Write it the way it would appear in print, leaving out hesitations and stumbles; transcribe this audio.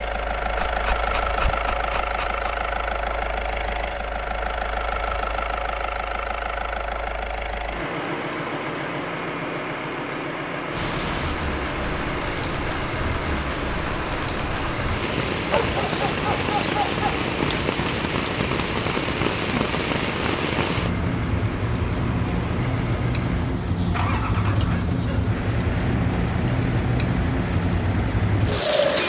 (no speech)